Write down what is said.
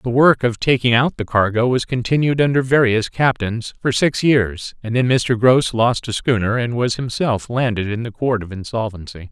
The work of taking out the cargo was continued under various captains for 6 years, and then Mr. Gross lost a schooner and was himself landed in the court of insolvency.